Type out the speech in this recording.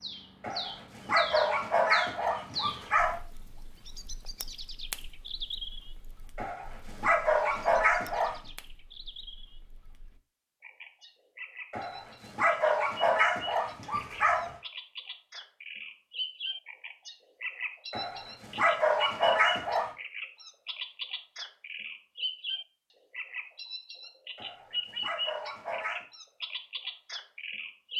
(no speech)